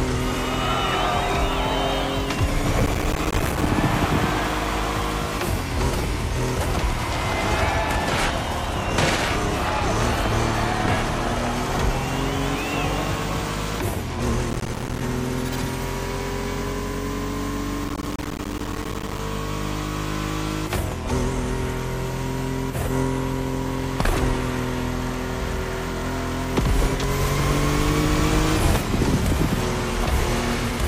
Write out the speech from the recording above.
(no speech)